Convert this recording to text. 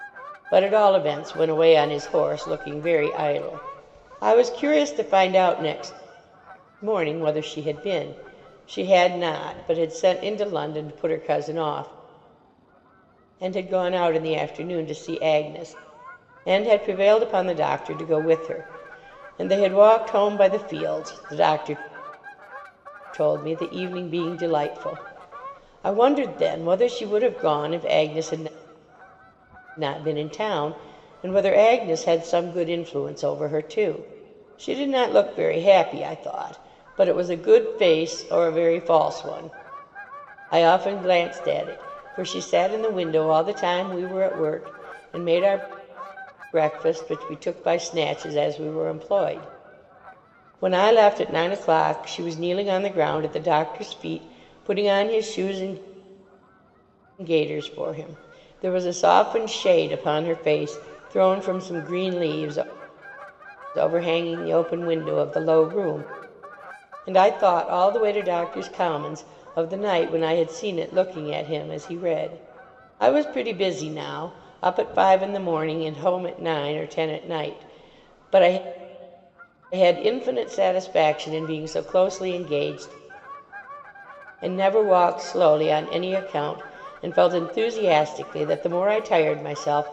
but at all events went away on his horse, looking very idle. I was curious to find out next morning whether she had been. She had not, but had sent into London to put her cousin off, and had gone out in the afternoon to see Agnes, and had prevailed upon the doctor to go with her, and they had walked home by the fields, the doctor told me, the evening being delightful. I wondered then whether she would have gone if Agnes had not been in town, and whether Agnes had some good influence over her too. She did not look very happy, I thought, but it was a good face or a very false one. I often glanced at it, for she sat in the window all the time we were at work, and made our breakfast, which we took by snatches as we were employed. When I left at 9 o'clock, she was kneeling on the ground at the doctor's feet, putting on his shoes and gaiters for him. There was a softened shade upon her face, thrown from some green leaves overhanging the open window of the low room, and I thought all the way to Doctors' Commons of the night when I had seen it looking at him as he read. I was pretty busy now, up at 5 in the morning and home at 9 or 10 at night, but I had infinite satisfaction in being so closely engaged, and never walked slowly on any account, and felt enthusiastically that the more I tired myself,